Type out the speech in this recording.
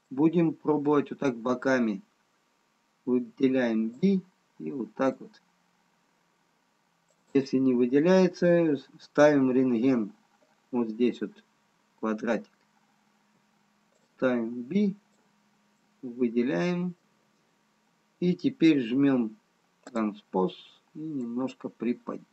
Будем пробовать вот так боками. Выделяем D и вот так вот. Если не выделяется, ставим рентген. Вот здесь вот квадратик. Ставим B, выделяем. И теперь жмем транспоз и немножко приподнимаем.